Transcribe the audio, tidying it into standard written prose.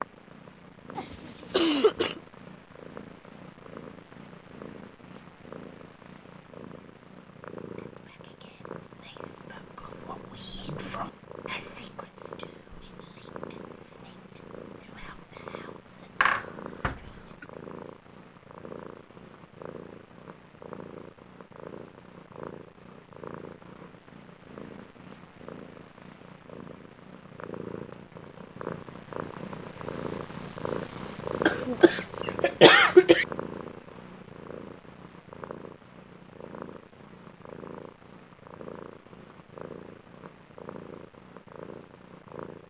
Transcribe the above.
They spoke of what we hid from, as secrets do. It leaked and snaked throughout the house and down the street.